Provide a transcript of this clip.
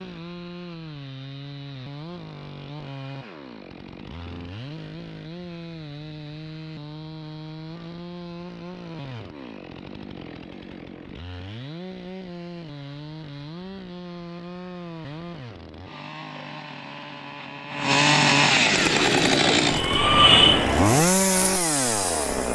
(no speech)